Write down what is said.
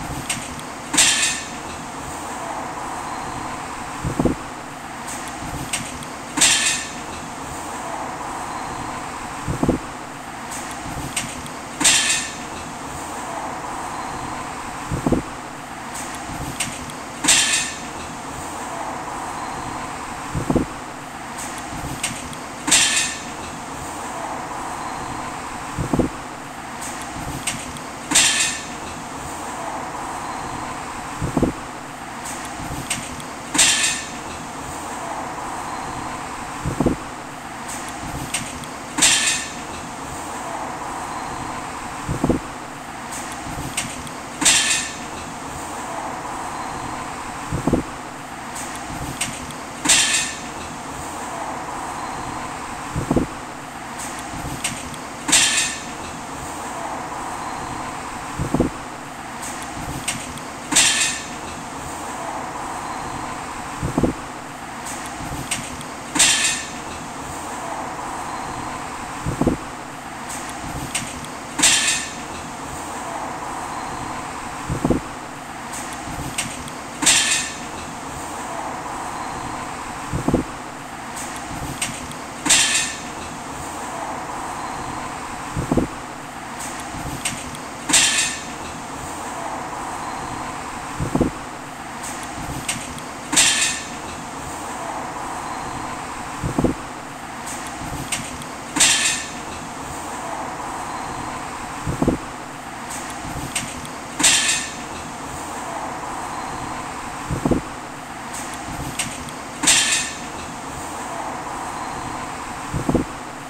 (no speech)